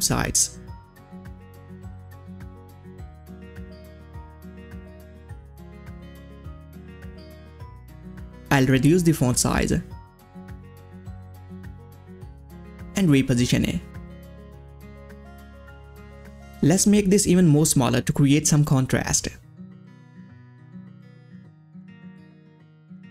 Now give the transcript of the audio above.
sides. I'll reduce the font size and reposition it. Let's make this even more smaller to create some contrast.